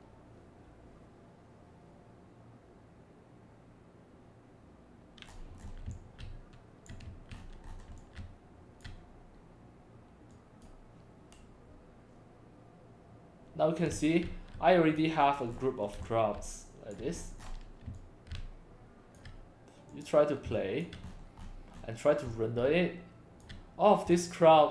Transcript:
Now you can see I already have a group of crowds like this. You try to play and try to render it. All of this crowd